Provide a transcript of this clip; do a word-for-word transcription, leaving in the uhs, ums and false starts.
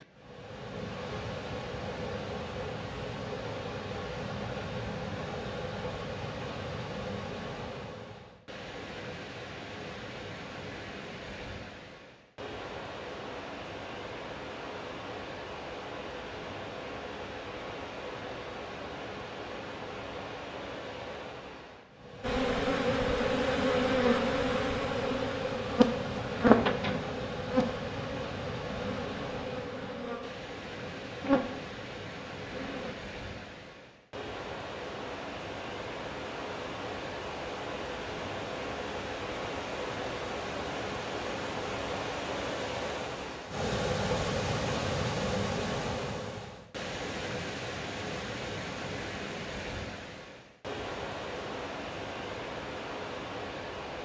(no speech)